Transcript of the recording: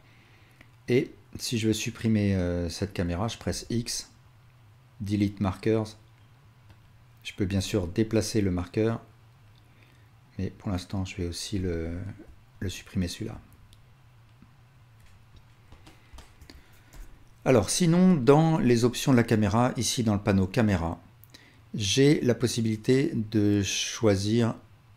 Et si je veux supprimer cette caméra, je presse X, Delete Markers. Je peux bien sûr déplacer le marqueur, mais pour l'instant je vais aussi le supprimer celui-là. Alors sinon, dans les options de la caméra, ici dans le panneau caméra, j'ai la possibilité de choisir